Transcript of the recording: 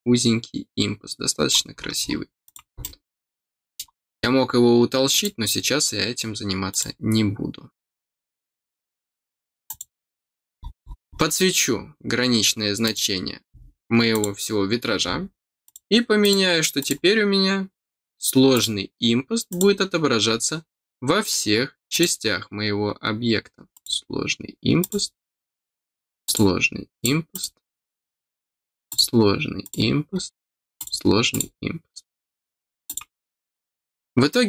узенький импульс, достаточно красивый. Я мог его утолщить, но сейчас я этим заниматься не буду. Подсвечу граничное значение моего всего витража и поменяю, что теперь у меня сложный импульс будет отображаться во всех частях моего объекта. Сложный импульс, сложный импульс, сложный импульс, сложный импульс. В итоге